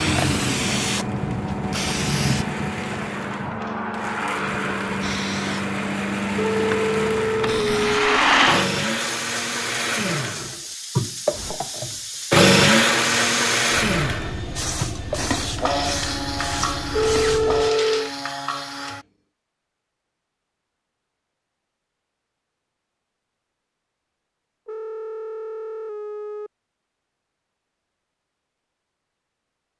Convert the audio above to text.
(no speech)